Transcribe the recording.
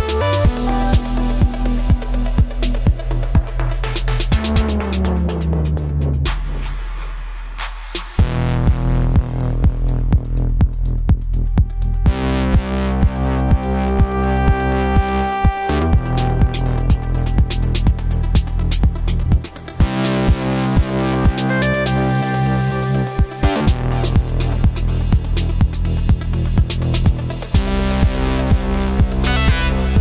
(no speech)